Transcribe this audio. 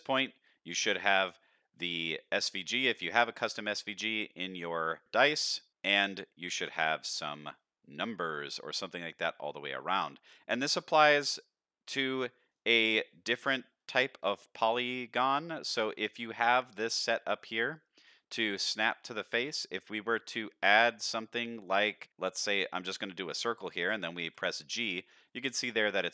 point, you should have the SVG, if you have a custom SVG, in your dice, and you should have some numbers or something like that all the way around. And this applies to a different type of polygon. So if you have this set up here to snap to the face, if we were to add something like, let's say I'm just going to do a circle here and then we press G, you can see there that